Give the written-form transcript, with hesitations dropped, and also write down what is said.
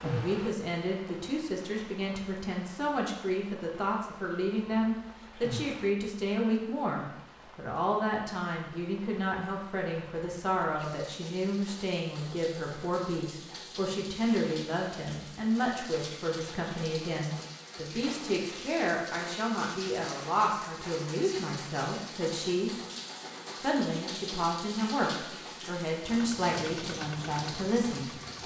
When the week was ended, the two sisters began to pretend so much grief at the thoughts of her leaving them that she agreed to stay a week more. But all that time, Beauty could not help fretting for the sorrow that she knew her staying would give her poor Beast, for she tenderly loved him, and much wished for his company again. "The Beast takes care I shall not be at a loss how to amuse myself," said she. Suddenly she paused in her work, her head turned slightly to one side to listen.